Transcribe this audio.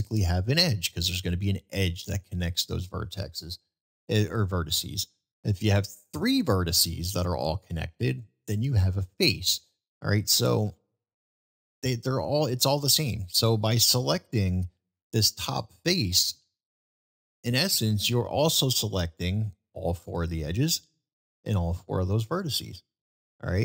have an edge because there's going to be an edge that connects those vertices or vertices. If you have 3 vertices that are all connected, then you have a face. All right, so it's all the same. So by selecting this top face, in essence, you're also selecting all 4 of the edges and all 4 of those vertices. All right.